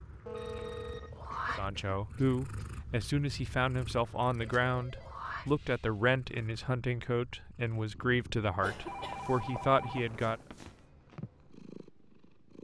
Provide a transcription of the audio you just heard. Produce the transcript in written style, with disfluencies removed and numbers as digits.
Sancho, who, as soon as he found himself on the ground, looked at the rent in his hunting coat and was grieved to the heart, for he thought he had got